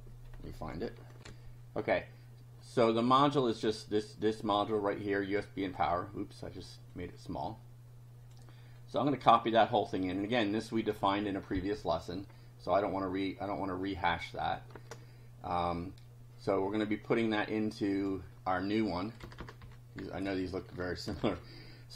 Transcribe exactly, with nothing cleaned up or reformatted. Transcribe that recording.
Let me find it. Okay, so the module is just this, this module right here, U S B and power. Oops, I just made it small. So I'm going to copy that whole thing in. And again, this we defined in a previous lesson, so I don't want to re I don't want to rehash that. Um, so we're going to be putting that into our new one. I know these look very similar.